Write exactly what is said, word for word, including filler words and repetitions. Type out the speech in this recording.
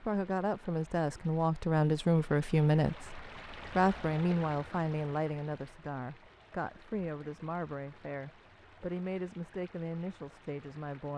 Rocco got up from his desk and walked around his room for a few minutes. Rathbury, meanwhile, finding and lighting another cigar. Got free over this Marbury affair, but he made his mistake in the initial stages, my boy.